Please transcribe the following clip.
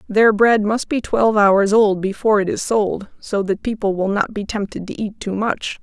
Their bread must be 12 hours old before it is sold, so that people will not be tempted to eat too much.